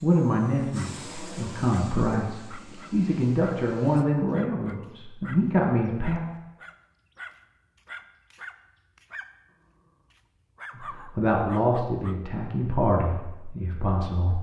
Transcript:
One of my nephews was Connie Price. He's a conductor on one of them railroads, and he got me a pack about lost at the attacking party, if possible.